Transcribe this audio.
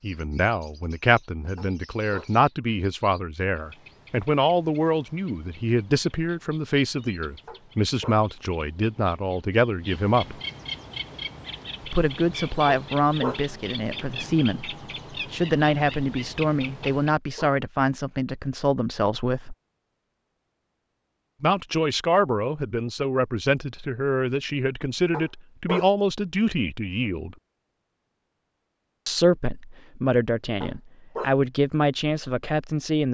Even now, when the captain had been declared not to be his father's heir, and when all the world knew that he had disappeared from the face of the earth, Mrs. Mountjoy did not altogether give him up. Put a good supply of rum and biscuit in it for the seamen. Should the night happen to be stormy, they will not be sorry to find something to console themselves with. Mountjoy Scarborough had been so represented to her that she had considered it to be almost a duty to yield. "Serpent," muttered D'Artagnan. "I would give my chance of a captaincy in